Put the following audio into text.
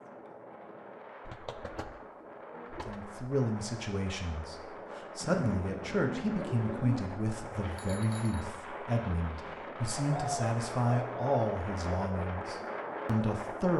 and thrilling situations. Suddenly, at church, he became acquainted with the very youth, Edmund, who seemed to satisfy all his longings. And a third